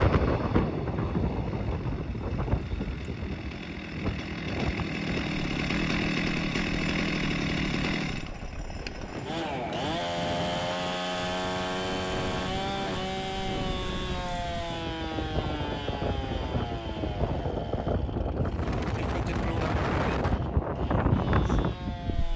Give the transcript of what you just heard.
Ripeti il programma.